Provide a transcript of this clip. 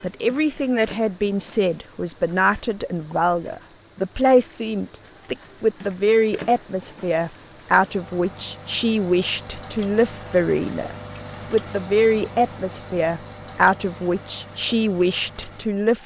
But everything that had been said was benighted and vulgar. The place seemed thick with the very atmosphere out of which she wished to lift Verena, with the very atmosphere out of which she wished to lift